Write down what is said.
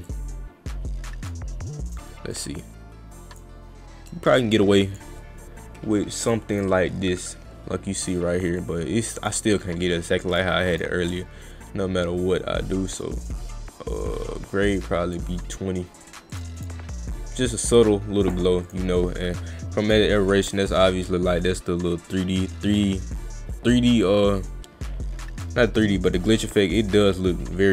Let's see. You probably can get away with something like this, like you see right here, but I still can't get it exactly like how I had it earlier, no matter what I do. So grade probably be 20. Just a subtle little glow, you know. And from that aberration, that's obviously like that's the little 3D not 3D, but the glitch effect. It does look very